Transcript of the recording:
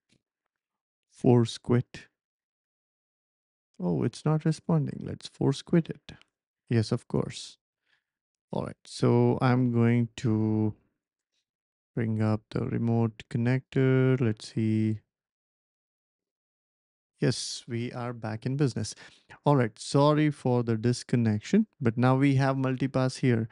Force quit. Oh, it's not responding. Let's force quit it. Yes, of course. All right, so I'm going to bring up the remote connector. Let's see. Yes, we are back in business. All right, sorry for the disconnection, but now we have multipass here.